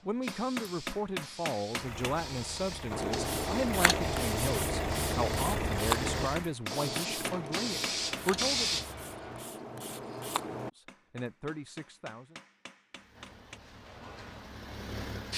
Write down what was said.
When we come to reported falls of gelatinous substances, I am lacking in notes how often they are described as whitish or grayish. We're told that and at 36,000.